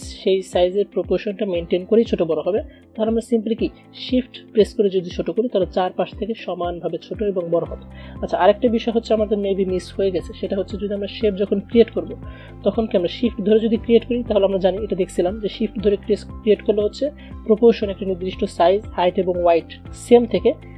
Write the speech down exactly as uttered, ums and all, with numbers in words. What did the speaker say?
সেই সাইজের প্রপোর্শনটা মেনটেন করেই ছোট বড় হবে। তাহলে আমরা সিম্পলি কি শিফট প্রেস করে যদি ছোট করি তাহলে চার পাশ থেকে সমানভাবে ছোট এবং বড় হবে। আচ্ছা, আরেকটা বিষয় হচ্ছে আমাদের মেবি মিস হয়ে গেছে, সেটা হচ্ছে যদি আমরা শেপ যখন ক্রিয়েট করব তখন কি আমরা শিফট ধরে যদি ক্রিয়েট করি তাহলে আমরা জানি, এটা দেখছিলাম যে শিফট ধরে ক্রিয়েট করলে হচ্ছে প্রপোর্শন একটা নির্দিষ্ট সাইজ, হাইট এবং ওয়াইট সেম থেকে